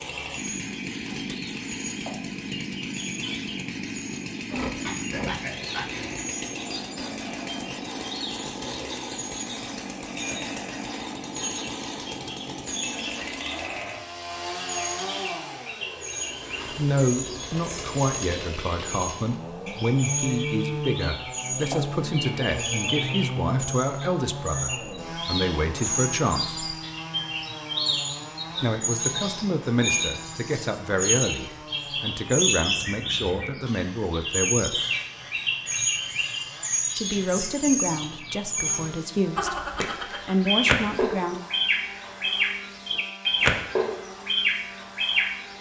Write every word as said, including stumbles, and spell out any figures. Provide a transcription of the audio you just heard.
No, not quite yet, replied Halfman. When he is bigger, let us put him to death and give his wife to our eldest brother. And they waited for a chance. Now it was the custom of the minister to get up very early and to go round to make sure that the men were all at their work. To be roasted and ground just before it is used, and more should not be ground.